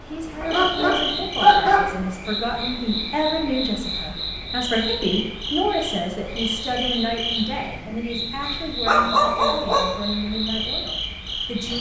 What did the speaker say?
He's had lots of football practice and has forgotten he ever knew Jessica. As for Hippie, Nora says that he's studying night and day, and that he's actually worrying about his well-being during the midnight oil. The